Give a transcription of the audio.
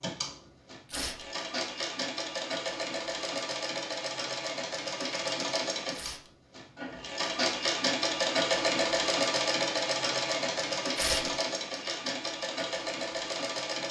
(no speech)